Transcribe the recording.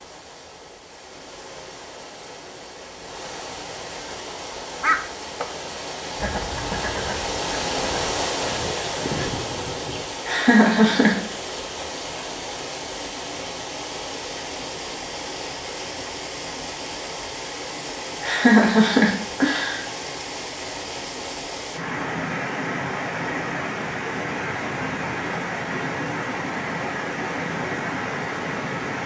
(no speech)